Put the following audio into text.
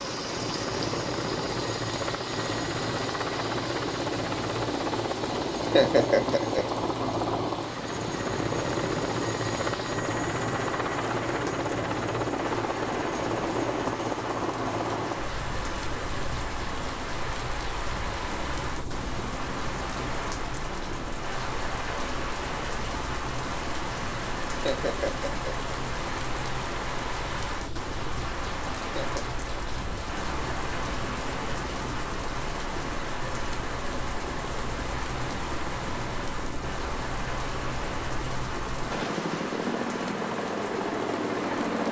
(no speech)